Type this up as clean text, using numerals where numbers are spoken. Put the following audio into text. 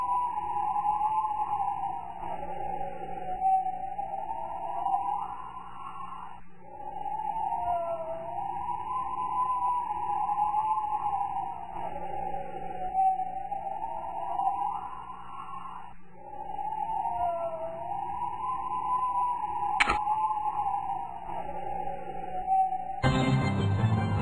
(no speech)